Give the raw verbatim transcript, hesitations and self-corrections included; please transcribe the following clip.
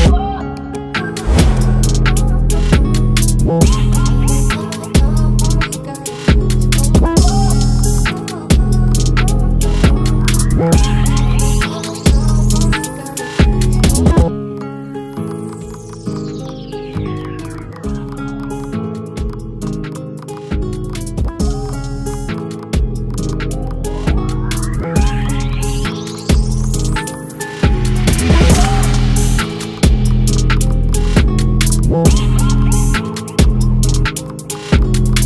(no speech)